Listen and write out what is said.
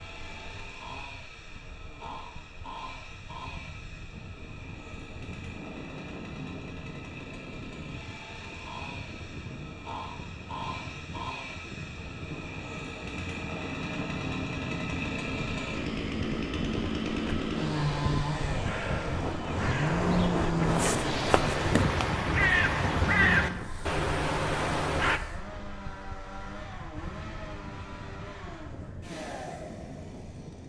(no speech)